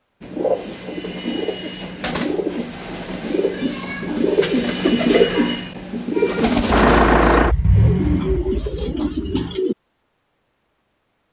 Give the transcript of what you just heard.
(no speech)